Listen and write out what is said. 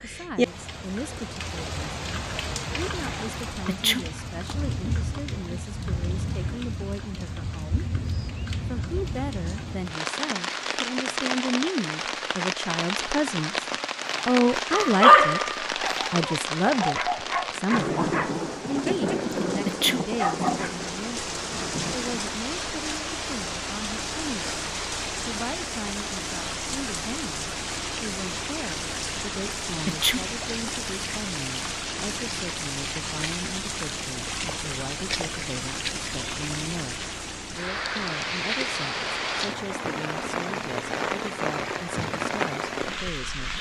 Besides, in this particular instance, would not Mr. Temple be especially interested in Mrs. Therese taking the boy into her home? For who better than herself could understand the meaning of a child's presence? Oh, I liked it. I just loved it. Some of it. Indeed, for the next 2 days after the there wasn't no putting of the finger on his finger. So by the time he got his finger down, he was there. The great storm was probably introduced by man, as was certainly the vine and the fig tree, which are widely cultivated, especially in Europe. Europe, corn, and other saplings, such as the young snowdress, elderflower, and simple stars, there is no